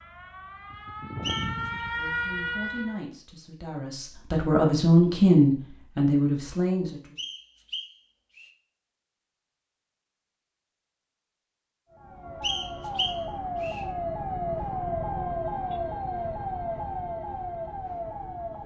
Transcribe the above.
There came 40 knights to Sir Darras that were of his own kin, and they would have slain Sir Tristram.